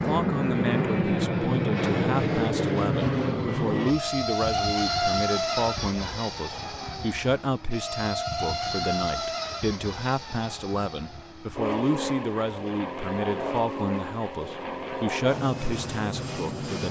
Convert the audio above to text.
clock on the mantelpiece pointed to 11:30 before Lucy the Resolute permitted Falkland the Helpless to shut up his task-book for the night. To 11:30 before Lucy the Resolute permitted Falkland the Helpless to shut up his task-book for the